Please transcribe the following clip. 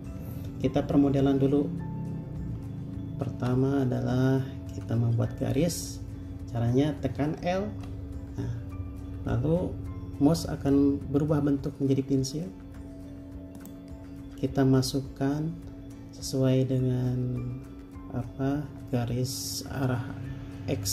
Kita permodelan dulu. Pertama adalah kita membuat garis. Caranya tekan L. Nah, lalu mouse akan berubah bentuk menjadi pensil. Kita masukkan sesuai dengan garis arah X